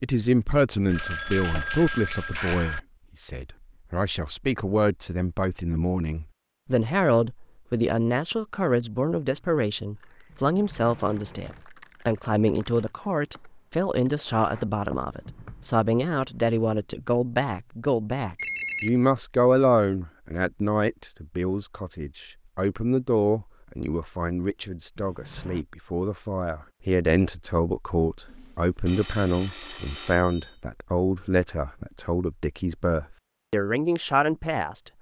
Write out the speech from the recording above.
"It is impertinent of Bill and thoughtless of the boy," he said, "or I shall speak a word to them both in the morning." Then Harold, with the unnatural courage born of desperation, flung himself on the step, and climbing into the cart, fell in the straw at the bottom of it, sobbing out that he wanted to go back. "You must go alone, and at night to Bill's cottage. Open the door, and you will find Richard's dog asleep before the fire." He had entered Talbot Court, opened a panel, and found that old letter that told of Dicky's birth. The ringing shot and passed.